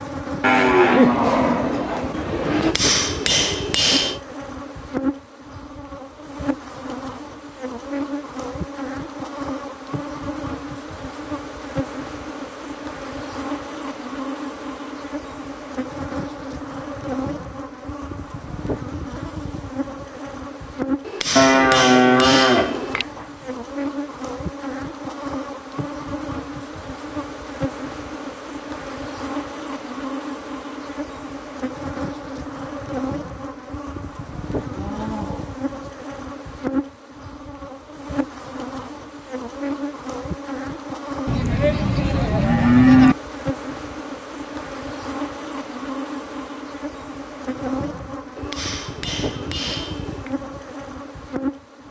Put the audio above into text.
(no speech)